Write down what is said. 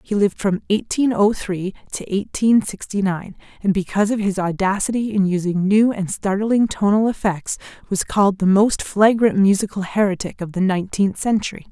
He lived from 1803 to 1869, and because of his audacity in using new and startling tonal effects, was called the most flagrant musical heretic of the 19th century.